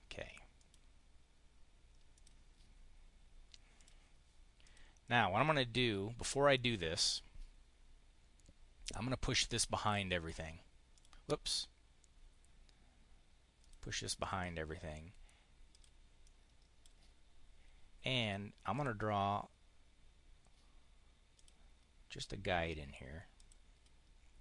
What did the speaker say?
Okay. Now, what I'm going to do, before I do this, I'm going to push this behind everything. Whoops. Push this behind everything. And I'm going to draw just a guide in here.